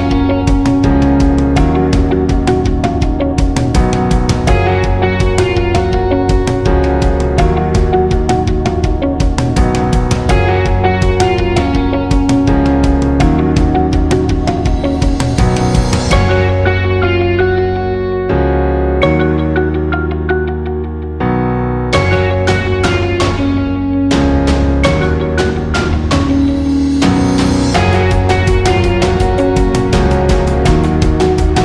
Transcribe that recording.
(no speech)